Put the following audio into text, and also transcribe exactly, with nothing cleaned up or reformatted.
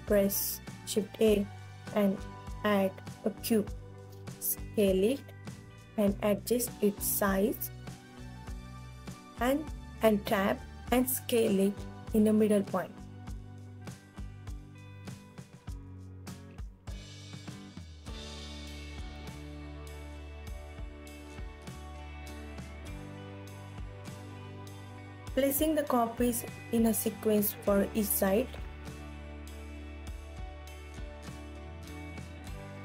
press Shift A and add a cube. Scale it and adjust its size and, and tap and scale it in the middle point. Placing the copies in a sequence for each side.